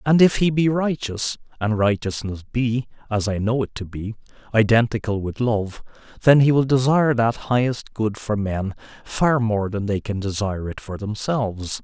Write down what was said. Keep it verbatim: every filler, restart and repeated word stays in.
And if he be righteous, and righteousness be, as I know it to be, identical with love, then he will desire that highest good for men far more than they can desire it for themselves.